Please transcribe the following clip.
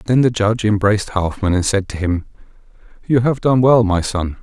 Then the judge embraced Halfman and said to him, "You have done well, my son.